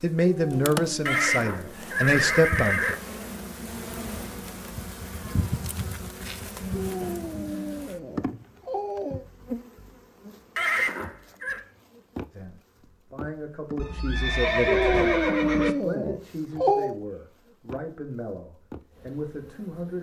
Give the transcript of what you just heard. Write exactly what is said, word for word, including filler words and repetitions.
It made them nervous and excited, and they stepped on it. Then, buying a couple of cheeses at Liverpool, splendid cheeses they were, ripe and mellow, and with a two hundred